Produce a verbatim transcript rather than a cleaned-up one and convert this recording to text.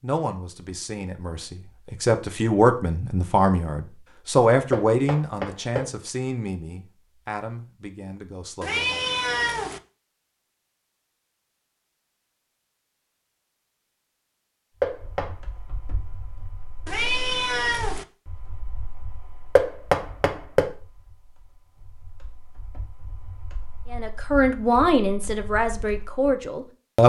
No one was to be seen at Mercy, except a few workmen in the farmyard. So after waiting on the chance of seeing Mimi, Adam began to go slowly. And a currant wine instead of raspberry cordial.